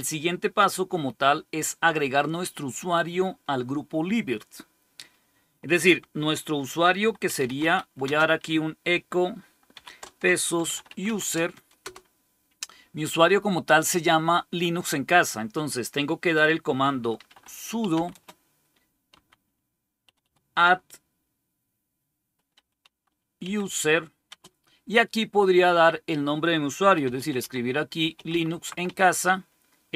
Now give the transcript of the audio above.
El siguiente paso como tal es agregar nuestro usuario al grupo Libert. Es decir, nuestro usuario que sería, voy a dar aquí un echo pesos user. Mi usuario como tal se llama Linux en casa. Entonces tengo que dar el comando sudo add user. Y aquí podría dar el nombre de mi usuario. Es decir, escribir aquí Linux en casa.